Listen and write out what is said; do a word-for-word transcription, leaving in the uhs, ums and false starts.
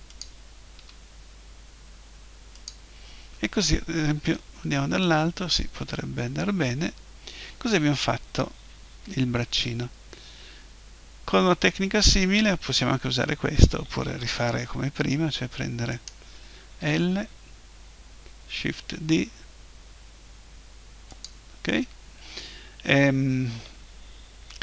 E così, ad esempio, andiamo dall'alto, sì, potrebbe andare bene. Così abbiamo fatto il braccino. Con una tecnica simile possiamo anche usare questo, oppure rifare come prima, cioè prendere L, Shift D, ok? Ehm,